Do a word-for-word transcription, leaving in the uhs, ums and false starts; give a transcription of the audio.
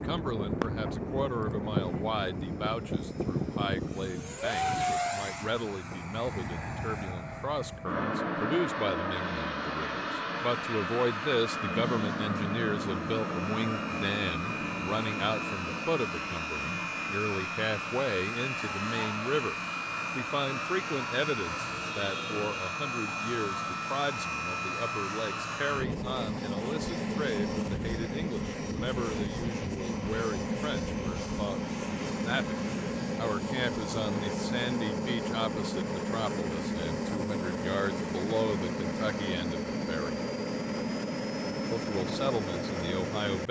Cumberland, perhaps a quarter of a mile wide, debouches through high clay banks that might readily be melted in the turbulent cross-currents produced by the mingling of the rivers. But to avoid this, the government engineers have built a wing dam running out from the foot of the Cumberland, nearly halfway into the main river. We find frequent evidences that for a hundred years the tribesmen of the upper lakes carried on an illicit trade with the hated English, whenever the usual wary French were thought to be snapping. Our camp is on the sandy beach opposite Metropolis and two hundred yards below the Kentucky end of the ferry. Cultural settlements in the Ohio